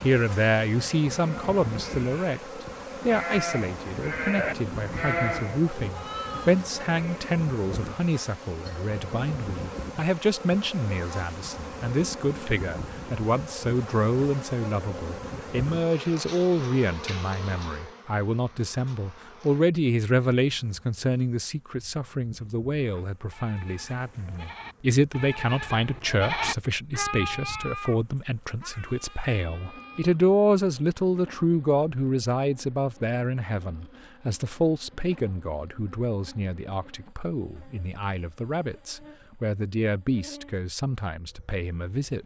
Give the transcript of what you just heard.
Here and there you see some columns still erect. They are isolated or connected by fragments of roofing, whence hang tendrils of honeysuckle and red bindweed. I have just mentioned Niels Andersen, and this good figure, at once so droll and so lovable, emerges all rient in my memory. I will not dissemble, already his revelations concerning the secret sufferings of the whale had profoundly saddened me. Is it that they cannot find a church sufficiently spacious to afford them entrance into its pale? It adores as little the true God who resides above there in heaven, as the false pagan god who dwells near the Arctic Pole, in the Isle of the Rabbits, where the dear beast goes sometimes to pay him a visit.